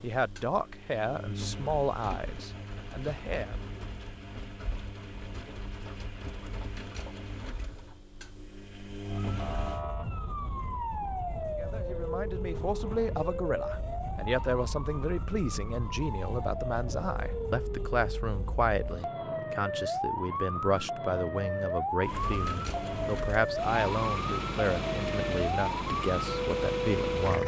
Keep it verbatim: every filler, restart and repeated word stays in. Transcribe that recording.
He had dark hair and small eyes, and a hair. Together he reminded me forcibly of a gorilla, and yet there was something very pleasing and genial about the man's eye. Left the classroom quietly, conscious that we'd been brushed by the wing of a great feeling, though perhaps I alone knew Cleric intimately enough to guess what that feeling was.